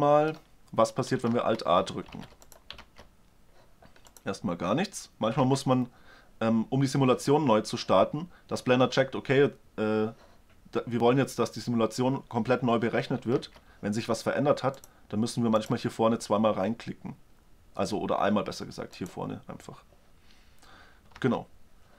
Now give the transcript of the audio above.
mal, was passiert, wenn wir Alt-A drücken. Erstmal gar nichts. Manchmal muss man, um die Simulation neu zu starten, dass Blender checkt, okay, wir wollen jetzt, dass die Simulation komplett neu berechnet wird. Wenn sich was verändert hat, dann müssen wir manchmal hier vorne zweimal reinklicken. Also, oder einmal besser gesagt, hier vorne einfach. Genau.